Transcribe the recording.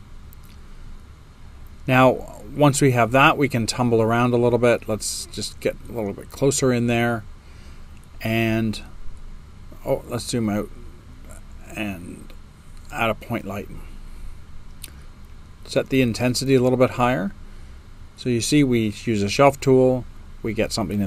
Now, once we have that, we can tumble around a little bit. Let's just get a little bit closer in there. And, let's zoom out and add a point light. Set the intensity a little bit higher. So you see we use a shelf tool, we get something